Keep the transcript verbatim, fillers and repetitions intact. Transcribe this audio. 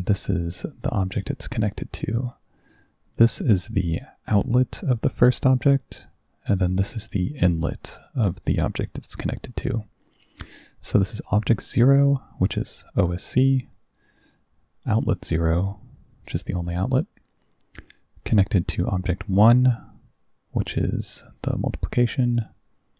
This is the object it's connected to. This is the outlet of the first object, and then this is the inlet of the object it's connected to. So this is object zero, which is O S C, outlet zero, which is the only outlet, connected to object one, which is the multiplication,